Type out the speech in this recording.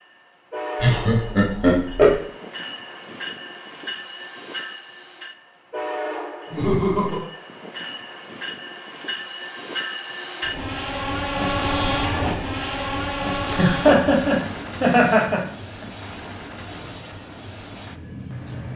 (no speech)